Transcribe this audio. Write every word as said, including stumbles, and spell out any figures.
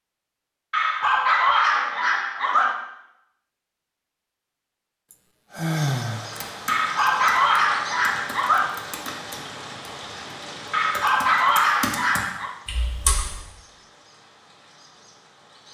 (no speech)